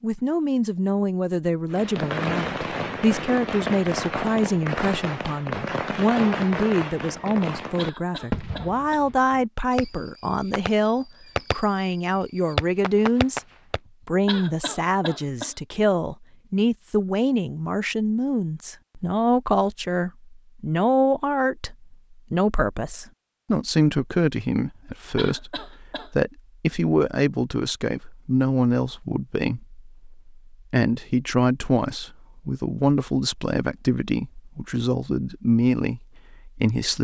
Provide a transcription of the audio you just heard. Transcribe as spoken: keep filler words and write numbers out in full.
With no means of knowing whether they were legible or not, these characters made a surprising impression upon me, one, indeed, that was almost photographic. "Wild-eyed piper on the hill, crying out your rigadoons, bring the savages to kill 'neath the waning Martian moons. No culture, no art, no purpose." It did not seem to occur to him at first that if he were able to escape, no one else would be. And he tried twice, with a wonderful display of activity which resulted merely in his